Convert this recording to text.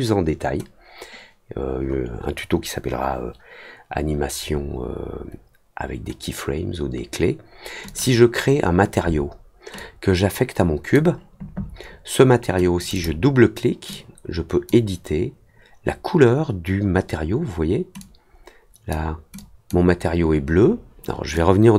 plus en détail. Un tuto qui s'appellera animation avec des keyframes ou des clés. Si je crée un matériau que j'affecte à mon cube, ce matériau, si je double-clique, je peux éditer la couleur du matériau. Vous voyez, là, mon matériau est bleu. Alors, je vais revenir